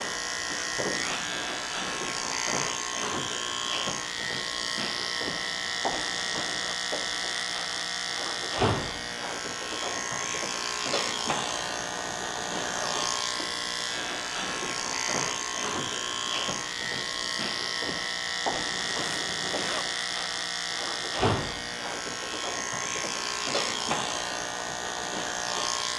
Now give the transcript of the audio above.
(no speech)